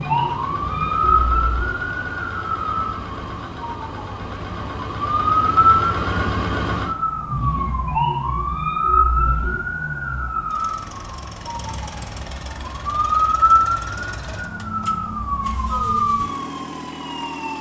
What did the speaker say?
(no speech)